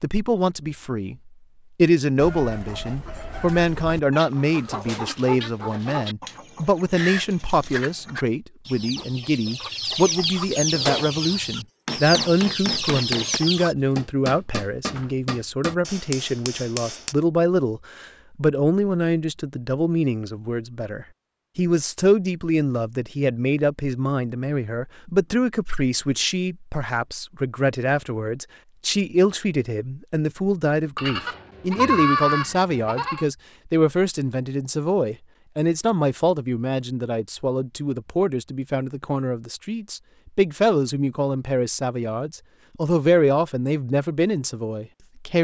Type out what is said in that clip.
The people want to be free. It is a noble ambition, for mankind are not made to be the slaves of one man. But with a nation populous, great, witty, and giddy, what will be the end of that revolution? That uncouth blunder soon got known throughout Paris, and gave me a sort of reputation which I lost little by little, but only when I understood the double meanings of words better. He was so deeply in love that he had made up his mind to marry her, but through a caprice which she, perhaps, regretted afterwards, she ill-treated him, and the fool died of grief. In Italy we call them Savoyards because they were first invented in Savoy. And it's not my fault if you imagined that I had swallowed 2 of the porters to be found at the corner of the streets, big fellows whom you call in Paris Savoyards, although very often they've never been in Savoy.